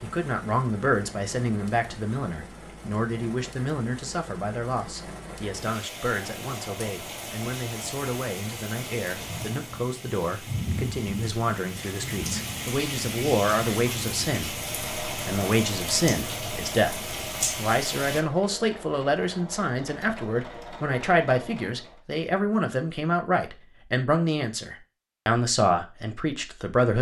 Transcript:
He could not wrong the birds by sending them back to the milliner, nor did he wish the milliner to suffer by their loss. The astonished birds at once obeyed, and when they had soared away into the night air, the Knook closed the door and continued his wandering through the streets. The wages of war are the wages of sin, and the wages of sin is death. Why, sir, I done a whole slate full of letters and signs, and afterward, when I tried by figures, they every one of them came out right, and brung the answer. Down the saw, and preached the brotherhood